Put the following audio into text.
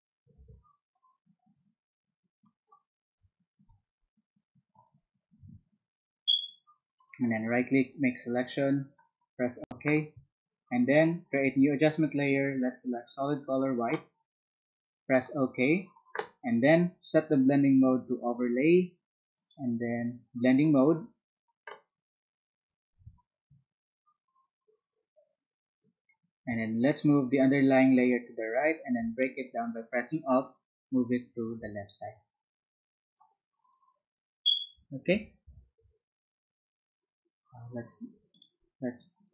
And then right click, make selection, press OK, and then create new adjustment layer. Let's select solid color white, press OK, and then set the blending mode to overlay, and then blending mode. And then let's move the underlying layer to the right and then break it down by pressing Alt, move it to the left side. Okay. Let's